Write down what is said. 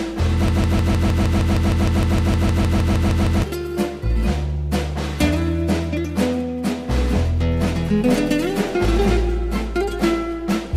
(no speech)